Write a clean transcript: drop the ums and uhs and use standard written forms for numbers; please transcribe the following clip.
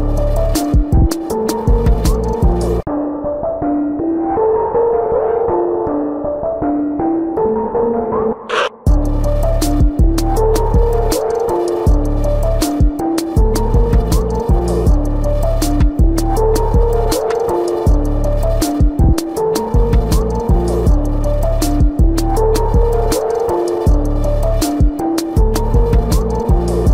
(no speech)